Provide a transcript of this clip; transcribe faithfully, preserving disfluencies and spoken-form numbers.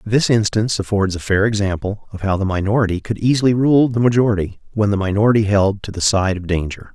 This instance affords a fair example of how the minority could easily rule the majority when the minority held to the side of danger.